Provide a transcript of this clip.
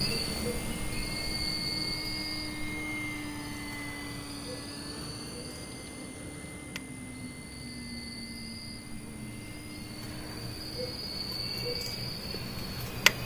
(no speech)